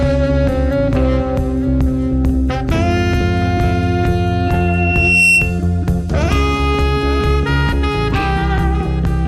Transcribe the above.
(no speech)